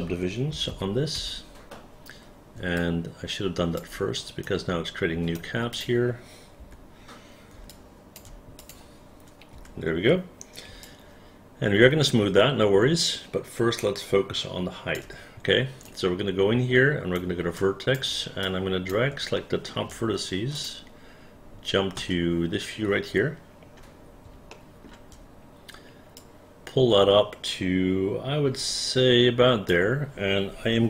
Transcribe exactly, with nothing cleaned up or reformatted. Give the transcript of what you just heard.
subdivisions on this, and I should have done that first because now it's creating new caps here. There we go. And we are going to smooth that, no worries, but first let's focus on the height. Okay, so we're going to go in here and we're going to go to vertex, and I'm going to drag select the top vertices, jump to this view right here, pull that up to, I would say, about there, and I am